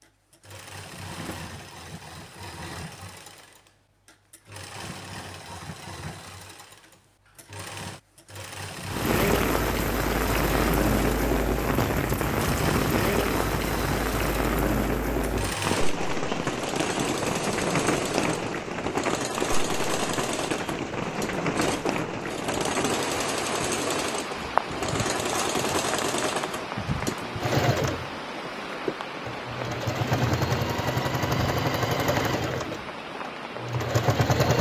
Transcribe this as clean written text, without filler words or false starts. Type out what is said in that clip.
(no speech)